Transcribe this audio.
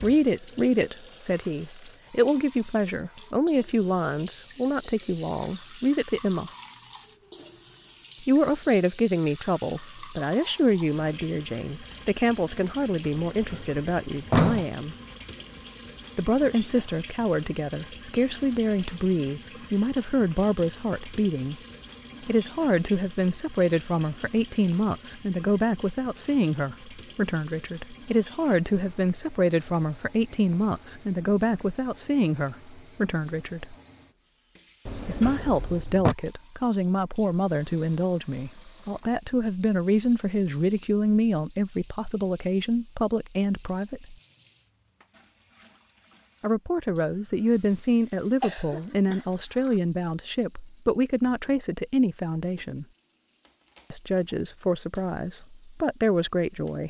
"Read it," said he. "It will give you pleasure. Only a few lines—will not take you long. Read it to Emma." "You were afraid of giving me trouble, but I assure you, my dear Jane, the Campbells can hardly be more interested about you than I am." The brother and sister cowered together, scarcely daring to breathe; you might have heard Barbara's heart beating. "It is hard to have been separated from her for 18 months, and to go back without seeing her," returned Richard. "It is hard to have been separated from her for 18 months, and to go back without seeing her," returned Richard. "If my health was delicate, causing my poor mother to indulge me, ought that to have been a reason for his ridiculing me on every possible occasion, public and private?" "A report arose that you had been seen at Liverpool in an Australian-bound ship, but we could not trace it to any foundation." Judges for surprise, but there was great joy.